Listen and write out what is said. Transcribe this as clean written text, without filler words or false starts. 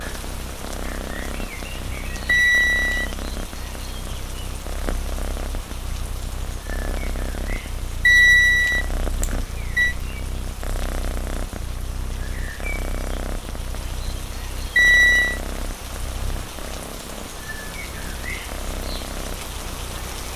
(no speech)